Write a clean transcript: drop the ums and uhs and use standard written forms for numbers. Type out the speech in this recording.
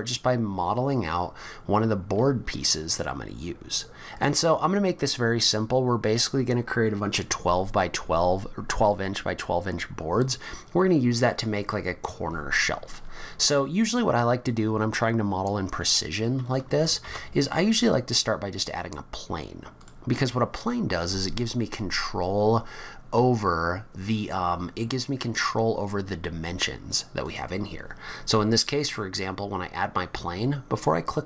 just by modeling out one of the board pieces that I'm going to use. And so I'm going to make this very simple. We're basically going to create a bunch of 12 by 12 or 12 inch by 12 inch boards. We're going to use that to make like a corner shelf. So usually what I like to do when I'm trying to model in precision like this is I usually like to start by just adding a plane, because what a plane does is it gives me control over the dimensions that we have in here. So in this case, for example, when I add my plane, before I click